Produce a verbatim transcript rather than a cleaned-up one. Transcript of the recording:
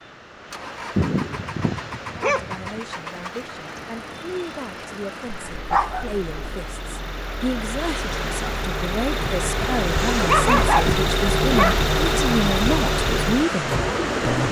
Animation and ambition, and flew back to the offensive with flailing fists. He exerted himself to break the spell upon the senses which was in, eating in a knot was moving.